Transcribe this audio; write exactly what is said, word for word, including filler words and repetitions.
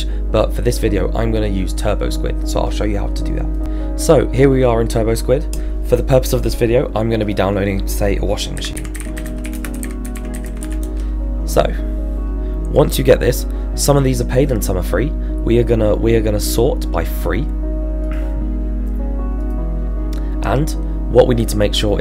but for this video I'm going to use TurboSquid, so I'll show you how to do that. So here we are in TurboSquid. For the purpose of this video I'm going to be downloading, say, a washing machine. So once you get this, some of these are paid and some are free. We are gonna we are gonna sort by free, and what we need to make sure